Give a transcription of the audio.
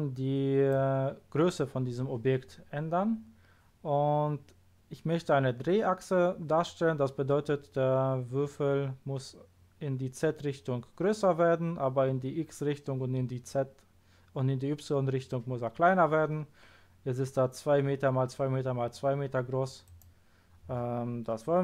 die Größe von diesem Objekt ändern. Und ich möchte eine Drehachse darstellen. Das bedeutet, der Würfel muss in die Z-Richtung größer werden, aber in die X-Richtung und in die Z- und in die Y-Richtung muss er kleiner werden. Jetzt ist er 2 Meter mal 2 Meter mal 2 Meter groß. Das wollen